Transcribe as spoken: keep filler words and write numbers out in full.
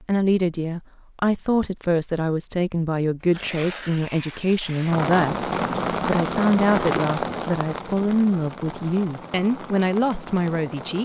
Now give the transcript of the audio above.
And Alida, dear, I thought at first that I was taken by your good traits and your education and all that, but I found out at last that I had fallen in love with you. Then, when I lost my rosy cheek,